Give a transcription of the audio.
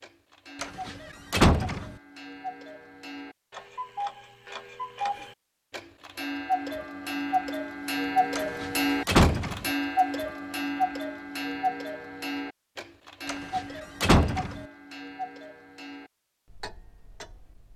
(no speech)